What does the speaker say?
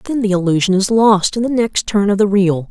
Then the illusion is lost in the next turn of the reel.